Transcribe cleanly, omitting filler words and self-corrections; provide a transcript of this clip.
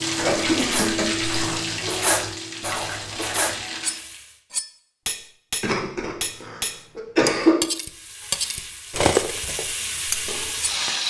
(no speech)